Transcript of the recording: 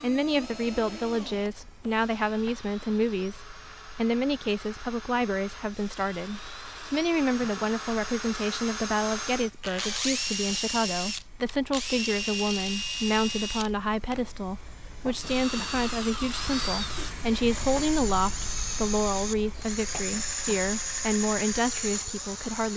In many of the rebuilt villages, now they have amusements and movies, and in many cases public libraries have been started. Many remember the wonderful representation of the Battle of Gettysburg which used to be in Chicago. The central figure is a woman, mounted upon a high pedestal, which stands in front of a huge temple, and she is holding aloft the laurel wreath of victory. Here, and more industrious people could hardly